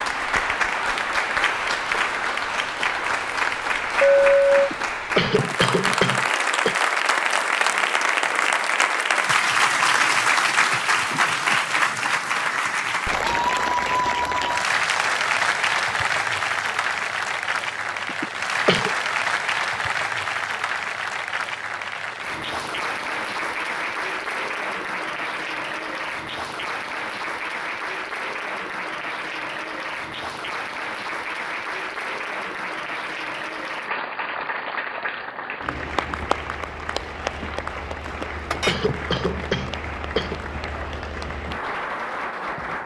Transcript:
(no speech)